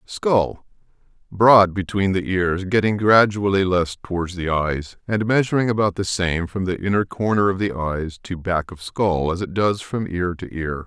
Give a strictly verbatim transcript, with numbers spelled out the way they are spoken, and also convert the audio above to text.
Skull. Broad between the ears, getting gradually less towards the eyes, and measuring about the same from the inner corner of the eyes to back of skull as it does from ear to ear.